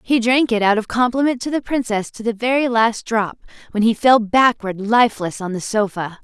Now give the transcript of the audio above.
He drank it out of compliment to the princess to the very last drop, when he fell backward lifeless on the sofa.